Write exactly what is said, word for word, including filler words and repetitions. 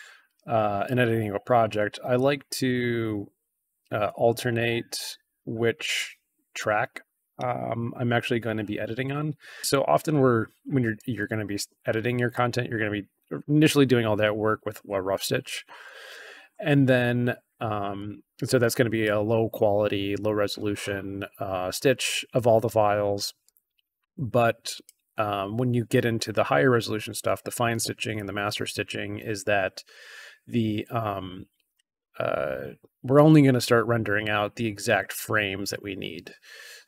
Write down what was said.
uh, in editing a project, I like to uh, alternate which track um, I'm actually going to be editing on. So often we're, when you're, you're going to be editing your content, you're going to be initially doing all that work with a rough stitch. And then, um, so that's going to be a low quality, low resolution uh, stitch of all the files. But um, when you get into the higher resolution stuff, the fine stitching and the master stitching, is that the um, uh, we're only going to start rendering out the exact frames that we need.